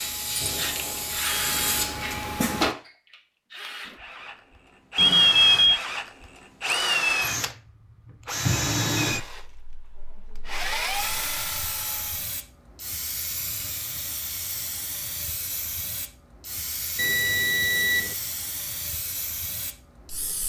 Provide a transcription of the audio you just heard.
(no speech)